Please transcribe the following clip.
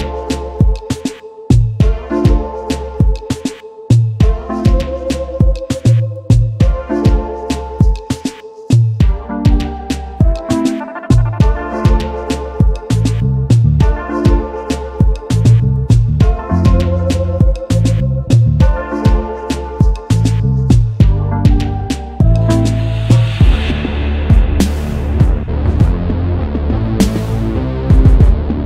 (no speech)